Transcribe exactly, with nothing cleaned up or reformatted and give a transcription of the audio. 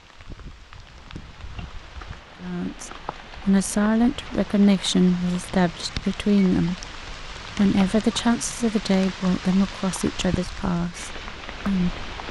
And a silent recognition was established between them whenever the chances of the day brought them across each other's paths. And